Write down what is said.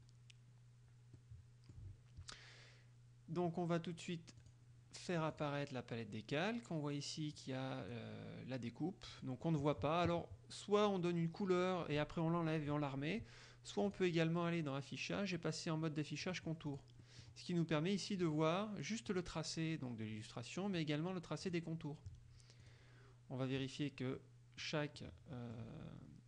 Donc on va tout de suite faire apparaître la palette des calques. On voit ici qu'il y a la découpe, donc on ne voit pas. Alors soit on donne une couleur et après on l'enlève et on la remet, soit on peut également aller dans affichage et passer en mode d'affichage contour. Ce qui nous permet ici de voir juste le tracé donc de l'illustration, mais également le tracé des contours. On va vérifier que chaque